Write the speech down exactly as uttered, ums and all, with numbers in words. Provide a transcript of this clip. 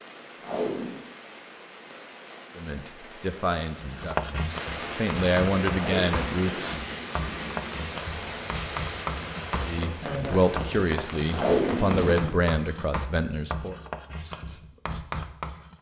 Defiant and gushing. Faintly I wondered again at Ruth's. He dwelt curiously upon the red brand across Ventnor's forehead.